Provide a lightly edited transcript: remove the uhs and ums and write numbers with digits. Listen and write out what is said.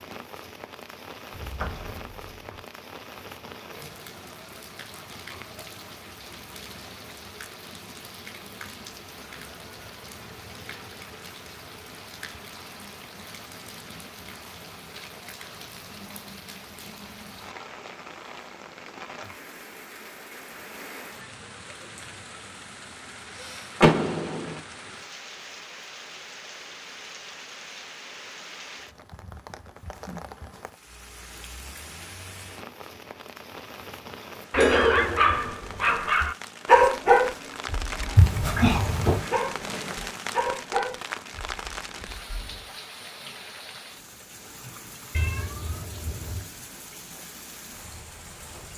(no speech)